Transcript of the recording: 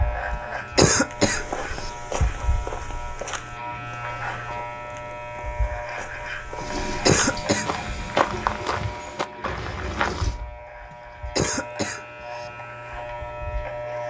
(no speech)